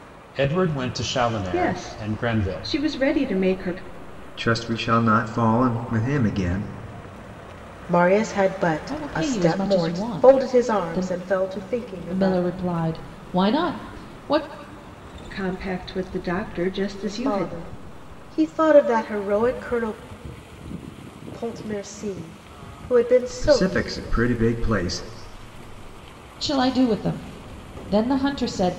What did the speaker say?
Edward went to Challoner and Grenville. She was ready to make her... Trust we shall not fall in with him again. Marius had but a step more, folded his arms and fell to thinking about... Miller replied, "Why not? What compact with the doctor, just as you had." He thought of that heroic Colonel Pontmercy, who had been so... Pacific's a pretty big place. What shall I do with them? Then the hunter said,